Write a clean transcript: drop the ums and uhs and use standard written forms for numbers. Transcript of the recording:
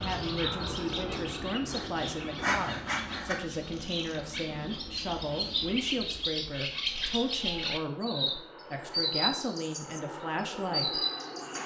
have emergency winter storm supplies in the car, such as a container of sand, shovel, windshield scraper, tow chain or rope, extra gasoline, and a flashlight.